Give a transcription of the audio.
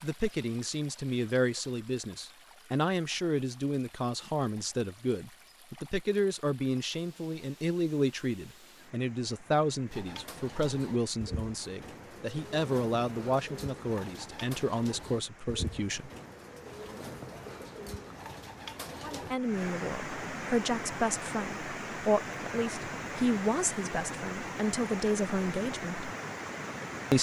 The picketing seems to me a very silly business, and I am sure it is doing the cause harm instead of good. But the picketers are being shamefully and illegally treated, and it is 1,000 pities, for President Wilson's own sake, that he ever allowed the Washington authorities to enter on this course of persecution. Enemy in the war, her Jack's best friend, or at least he was his best friend until the days of her engagement.